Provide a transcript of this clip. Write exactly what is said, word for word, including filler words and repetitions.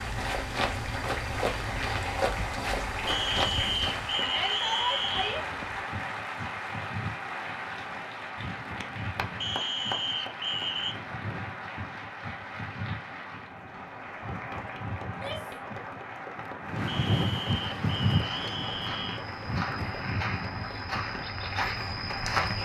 (no speech)